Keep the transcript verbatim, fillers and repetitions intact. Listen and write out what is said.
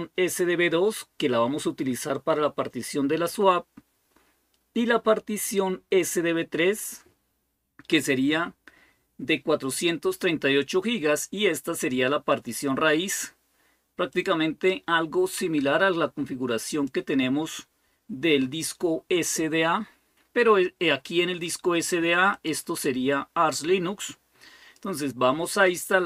S D B dos, que la vamos a utilizar para la partición de la swap, y la partición S D B tres, que sería de cuatrocientos treinta y ocho gigas, y esta sería la partición raíz, prácticamente algo similar a la configuración que tenemos del disco S D A, pero aquí en el disco S D A esto sería Arch Linux. Entonces vamos a instalar